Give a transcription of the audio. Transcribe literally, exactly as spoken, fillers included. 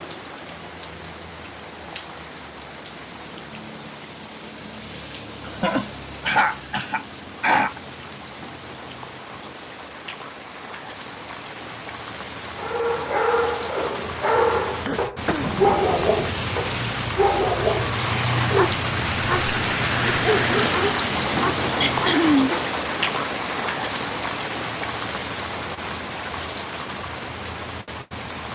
(no speech)